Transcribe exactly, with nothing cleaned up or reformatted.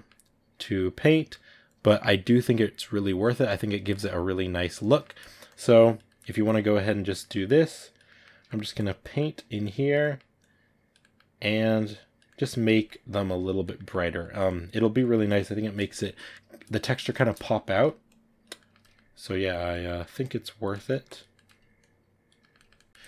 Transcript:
to paint, but I do think it's really worth it. I think it gives it a really nice look. So if you want to go ahead and just do this, I'm just going to paint in here and just make them a little bit brighter. Um, it'll be really nice. I think it makes it, the texture kind of pop out. So yeah, I uh, think it's worth it.